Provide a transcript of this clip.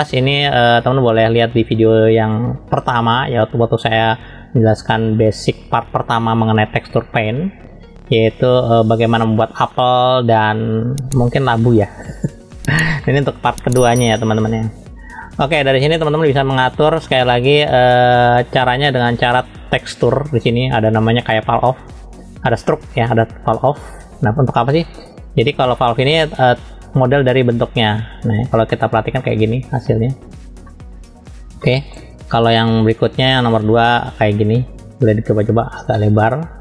Ini teman boleh lihat di video yang pertama, yaitu waktu saya menjelaskan basic part pertama mengenai texture paint, yaitu bagaimana membuat apel dan mungkin labu ya. Ini untuk part keduanya ya teman-teman ya. Oke, dari sini teman-teman bisa mengatur sekali lagi caranya dengan cara tekstur. Di sini ada namanya kayak fall off, ada stroke ya, ada fall off. Nah, untuk apa sih? Jadi kalau valve ini model dari bentuknya. Nah, kalau kita perhatikan kayak gini hasilnya. Oke, kalau yang berikutnya yang nomor 2 kayak gini, boleh dicoba-coba agak lebar.